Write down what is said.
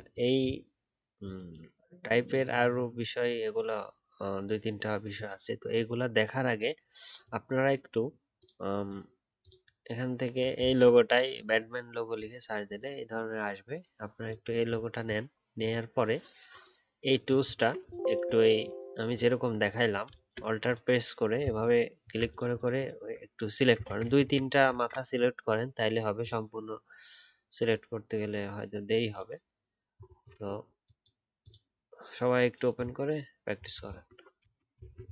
এই টাইপের আরো বিষয়, এগুলো 2-3টা বিষয় আছে। তো এইগুলা দেখার আগে আপনারা একটু এখান থেকে এই লোগোটাই ব্যাটম্যান লোগো লিখে সার্চ দিলে এই ধরনের আসবে। আপনারা একটু এই লোগোটা নেন, নেওয়ার পরে এই টুলসটা একটু এই আমি যেরকম দেখাইলাম অল্টার প্রেস করে এভাবে ক্লিক করে করে একটু সিলেক্ট করেন, 2-3টা মাথা সিলেক্ট করেন, তাইলে হবে। সম্পূর্ণ সিলেক্ট করতে গেলে হয়তো দেরি হবে। তো সবাই একটু ওপেন করে প্র্যাকটিস করেন।